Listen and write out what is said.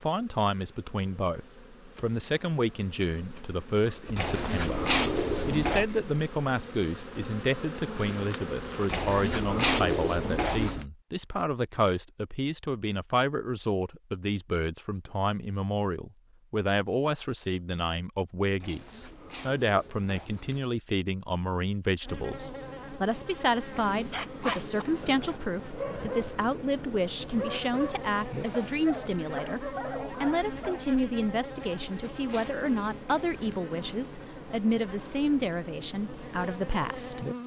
Fine time is between both, from the second week in June to the first in September. It is said that the Michaelmas goose is indebted to Queen Elizabeth for its origin on the table at that season. This part of the coast appears to have been a favourite resort of these birds from time immemorial, where they have always received the name of weregeese, no doubt from their continually feeding on marine vegetables. Let us be satisfied with the circumstantial proof that this outlived wish can be shown to act as a dream stimulator, and let us continue the investigation to see whether or not other evil wishes admit of the same derivation out of the past.